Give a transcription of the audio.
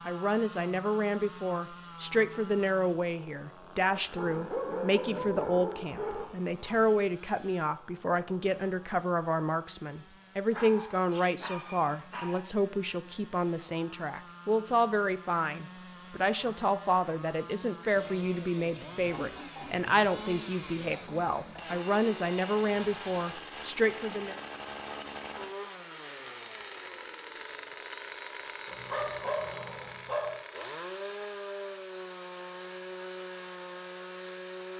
I run as I never ran before, straight for the narrow way here, dash through, making for the old camp, and they tear away to cut me off before I can get under cover of our marksmen. Everything's gone right so far, and let's hope we shall keep on the same track. Well, it's all very fine, but I shall tell Father that it isn't fair for you to be made the favorite, and I don't think you've behaved well. I run as I never ran before, straight for the narrow.